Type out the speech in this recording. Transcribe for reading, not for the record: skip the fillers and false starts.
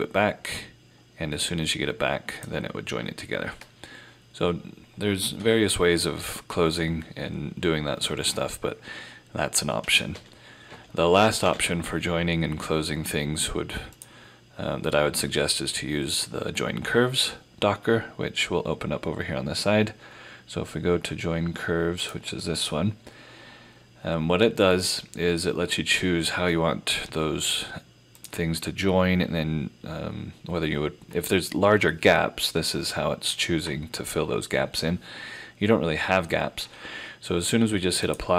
it back, and as soon as you get it back, then it would join it together. So there's various ways of closing and doing that sort of stuff, but that's an option. The last option for joining and closing things would that I would suggest is to use the Join Curves Docker, which will open up over here on this side. So if we go to Join Curves, which is this one, what it does is it lets you choose how you want those things to join, and then whether you would, if there's larger gaps, this is how it's choosing to fill those gaps in. You don't really have gaps. So as soon as we just hit apply,